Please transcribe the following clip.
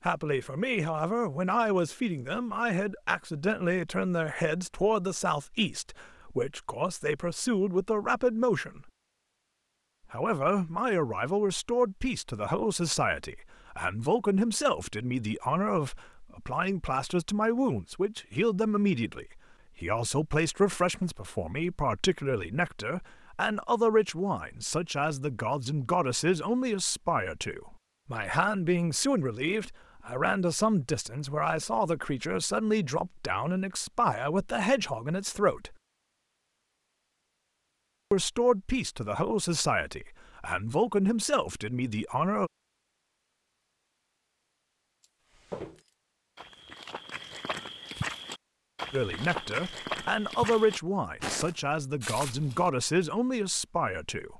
Happily for me, however, when I was feeding them, I had accidentally turned their heads toward the southeast, which course they pursued with a rapid motion. However, my arrival restored peace to the whole society, and Vulcan himself did me the honor of applying plasters to my wounds, which healed them immediately. He also placed refreshments before me, particularly nectar, and other rich wines, such as the gods and goddesses only aspire to. My hand being soon relieved, I ran to some distance where I saw the creature suddenly drop down and expire with the hedgehog in its throat. Restored peace to the whole society, and Vulcan himself did me the honor of... nectar, and other rich wines, such as the gods and goddesses only aspire to.